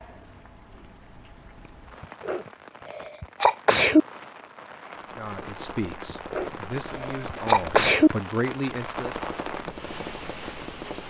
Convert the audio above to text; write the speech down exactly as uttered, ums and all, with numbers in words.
God, it speaks. This amused all, but greatly interested.